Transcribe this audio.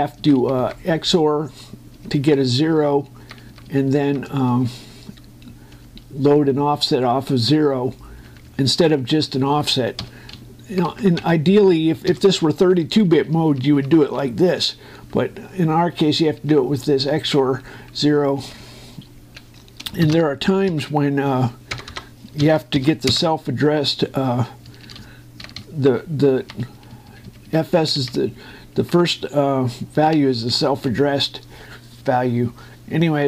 have to XOR to get a 0, and then load an offset off of 0 instead of just an offset. You know, and ideally, if this were 32-bit mode, you would do it like this. But in our case, you have to do it with this XOR 0. And there are times when you have to get the self-addressed. The FS is the first value is the self-addressed value. Anyway.